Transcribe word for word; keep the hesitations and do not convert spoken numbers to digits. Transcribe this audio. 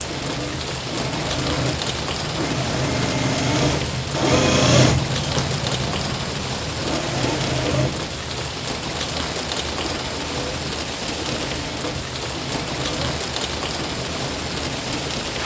(no speech)